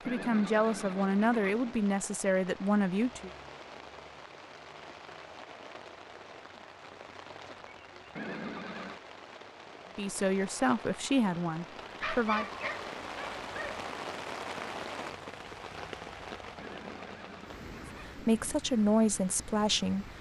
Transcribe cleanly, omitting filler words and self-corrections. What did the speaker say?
To become jealous of one another, it would be necessary that one of you two... be so yourself if she had one. Provide... Make such a noise and splashing